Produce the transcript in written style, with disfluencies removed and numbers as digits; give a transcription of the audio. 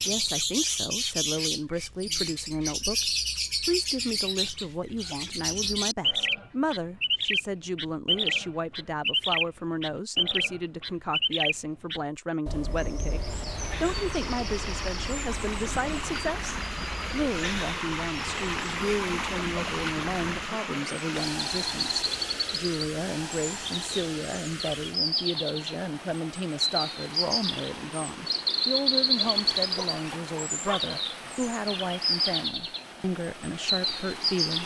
"Yes, I think so," said Lillian briskly, producing her notebook. "Please give me the list of what you want, and I will do my best." "Mother," she said jubilantly as she wiped a dab of flour from her nose and proceeded to concoct the icing for Blanche Remington's wedding cake, "don't you think my business venture has been a decided success?" Lillian, walking down the street, was wearily turning over in her mind the problems of her young existence. Julia and Grace and Celia and Betty and Theodosia and Clementina Stockford were all married and gone. The old Irving homestead belonged to his older brother, who had a wife and family. Anger and a sharp, hurt feeling